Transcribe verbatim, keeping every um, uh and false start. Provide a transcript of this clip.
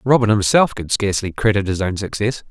Robin himself could scarcely credit his own success.